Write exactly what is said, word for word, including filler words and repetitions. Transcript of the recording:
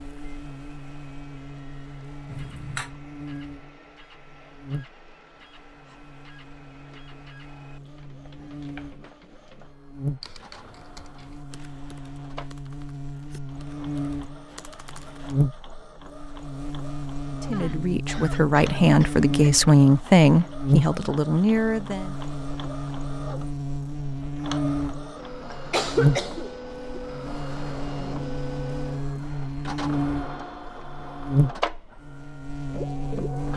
Timid reach with her right hand for the gay swinging thing. He held it a little nearer, then...